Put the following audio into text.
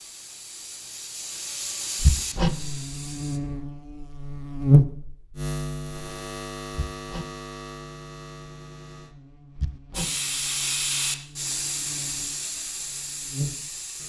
(no speech)